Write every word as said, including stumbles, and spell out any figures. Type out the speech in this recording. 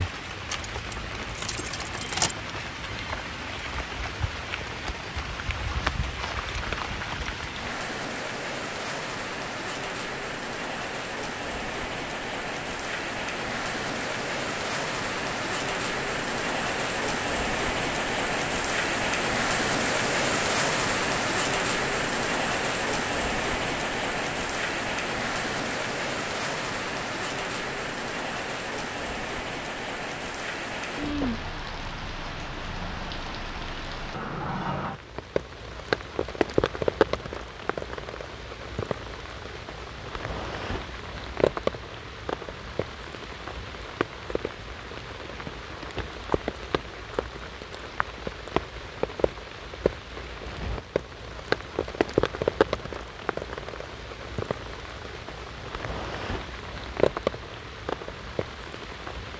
(no speech)